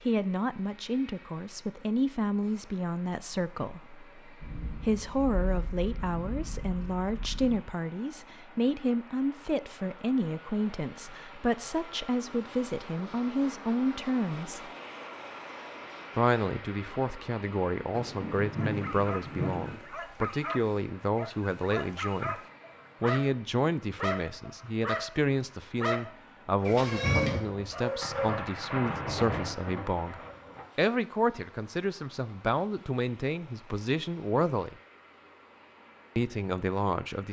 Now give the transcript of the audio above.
He had not much intercourse with any families beyond that circle. His horror of late hours and large dinner parties made him unfit for any acquaintance but such as would visit him on his own terms. Finally, to the fourth category also a great many brothers belonged, particularly those who had lately joined. When he had joined the Freemasons, he had experienced the feeling of one who continually steps onto the smooth surface of a bog. Every courtier considers himself bound to maintain his position worthily. The meeting of the lodge of the